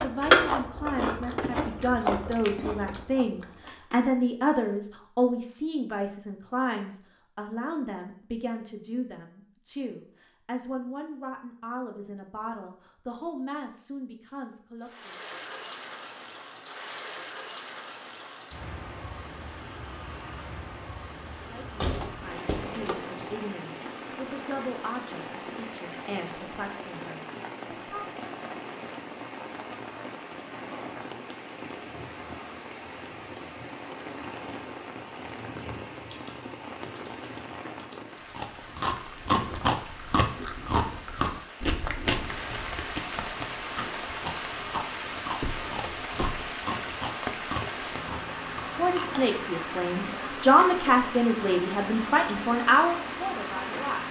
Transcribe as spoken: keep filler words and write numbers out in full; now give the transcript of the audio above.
Survival in crime must have begun with those who lacked things, and then the others, always seeing vices and crimes around them, began to do them, too, as when one rotten olive is in a bottle, the whole mass soon becomes corrupted. Lightning sometimes displays such ignorance, with the double object of teaching and perplexing her. Forty snakes, he explained. John McCaskill and his lady had been frightened for an hour and a quarter by the rat.